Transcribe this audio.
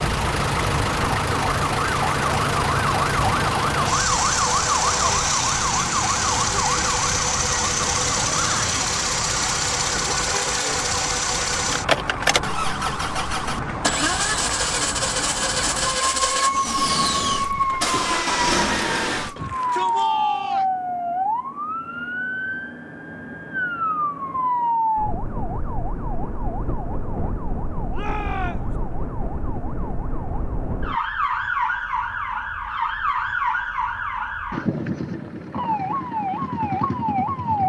(no speech)